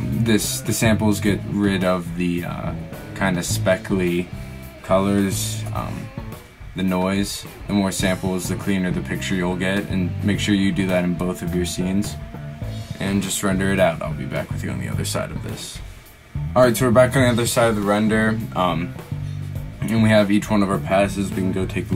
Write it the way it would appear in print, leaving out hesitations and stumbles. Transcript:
The samples get rid of the kind of speckly colors, the noise. The more samples, the cleaner the picture you'll get, and make sure you do that in both of your scenes. And just render it out. I'll be back with you on the other side of this. Alright, so we're back on the other side of the render, and we have each one of our passes. We can go take a